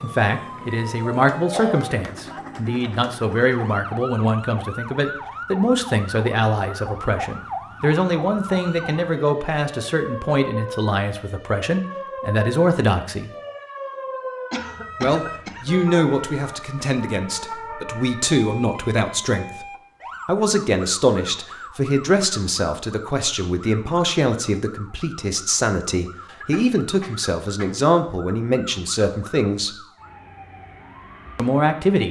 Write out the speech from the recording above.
In fact, it is a remarkable circumstance, indeed not so very remarkable when one comes to think of it, that most things are the allies of oppression. There is only one thing that can never go past a certain point in its alliance with oppression, and that is orthodoxy. Well, you know what we have to contend against, but we too are not without strength. I was again astonished, for he addressed himself to the question with the impartiality of the completest sanity. He even took himself as an example when he mentioned certain things. More activity.